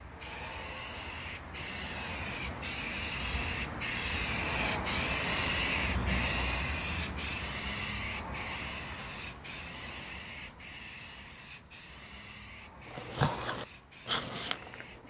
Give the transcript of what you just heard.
(no speech)